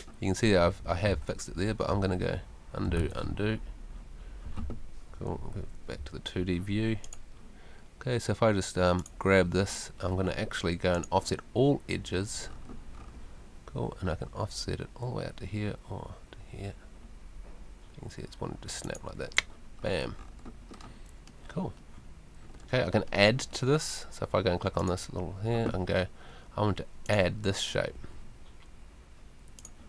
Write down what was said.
You can see I have fixed it there, but I'm going to go undo. Cool, go back to the 2D view. Okay, so if I just grab this, I'm going to actually go and offset all edges. Cool, and I can offset it all the way out to here or to here. You can see it's wanting to snap like that. Bam. Cool. Okay, I can add to this. So if I go and click on this little here, I can go, I want to add this shape.